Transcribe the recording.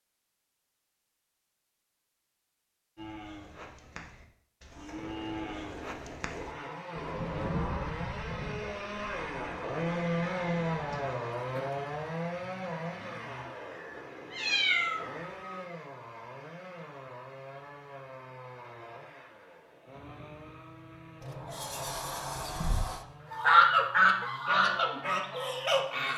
(no speech)